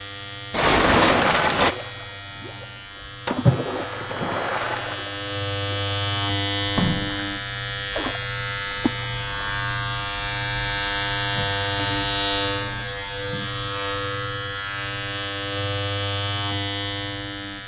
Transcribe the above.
(no speech)